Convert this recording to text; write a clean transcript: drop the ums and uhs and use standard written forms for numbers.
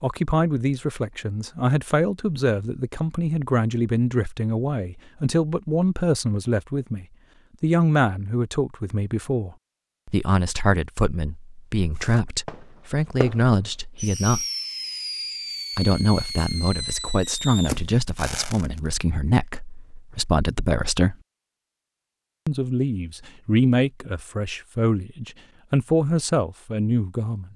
Occupied with these reflections, I had failed to observe that the company had gradually been drifting away, until but one person was left with me, the young man who had talked with me before. The honest-hearted footman, being trapped, frankly acknowledged he had not. "I don't know if that motive is quite strong enough to justify this woman in risking her neck," responded the barrister. "Of leaves remake a fresh foliage, and for herself a new garment.